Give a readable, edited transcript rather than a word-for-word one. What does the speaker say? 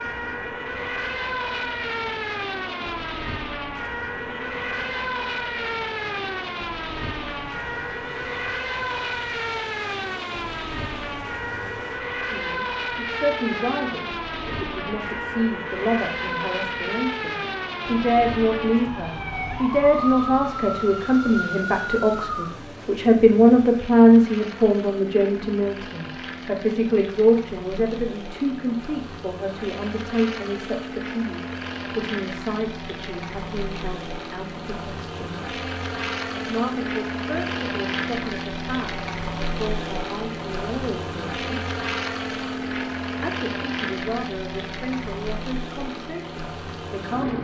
It certainly rises, if it did not exceed the lover in her estimation. He dared not leave her. He dared not ask her to accompany him back to Oxford, which had been one of the plans he had formed on the journey to Milton. Her physical exhaustion was evidently too complete for her to undertake any such fatigue, putting the sight that she was happy in Chelsea out of the question. Miss Margaret was the first to hear the setting of the hat that brought her aunt from the railway station. I should think he was rather a restraint on your friend's conversation. They can't